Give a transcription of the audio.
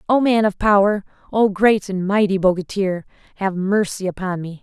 O man of power, O great and mighty Bogatyr, have mercy upon me.